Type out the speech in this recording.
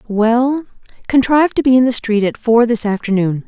Well, contrive to be in the street at 4 this afternoon.